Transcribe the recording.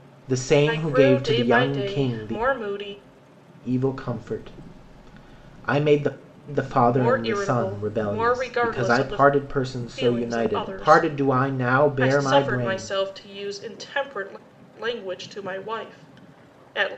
The same who gave to the young king the evil comfort. I made the father and the son rebellious, because I parted persons so united. Parted do I now bear my brain. I suffered myself to use intemperate language to my wife. At